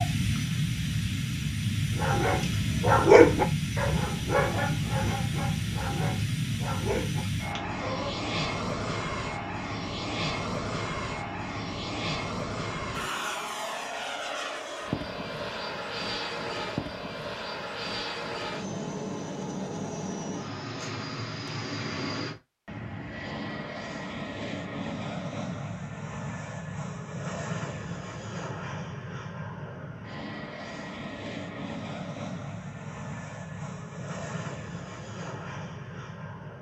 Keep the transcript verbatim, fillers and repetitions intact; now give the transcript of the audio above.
(no speech)